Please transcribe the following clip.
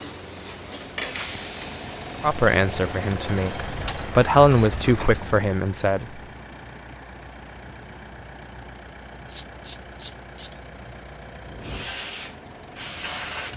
Proper answer for him to make, but Helen was too quick for him, and said,